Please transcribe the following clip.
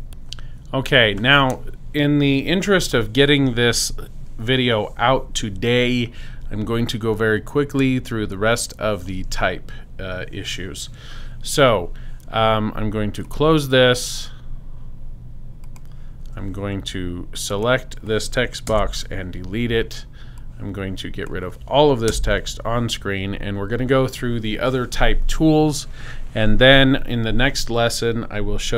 Okay, now in the interest of getting this video out today, I'm going to go very quickly through the rest of the type issues. So I'm going to close this. I'm going to select this text box and delete it. I'm going to get rid of all of this text on screen, and we're going to go through the other type tools, and then in the next lesson I will show